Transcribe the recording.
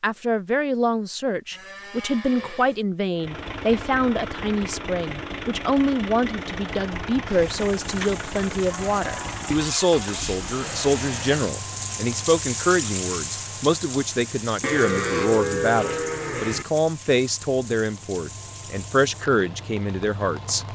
After a very long search, which had been quite in vain, they found a tiny spring, which only wanted to be dug deeper so as to yield plenty of water. He was a soldier's general, and he spoke encouraging words, most of which they could not hear amid the roar of the battle. But his calm face told their import, and fresh courage came into their hearts.